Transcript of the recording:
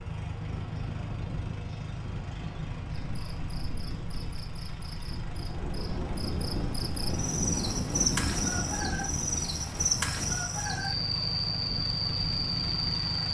(no speech)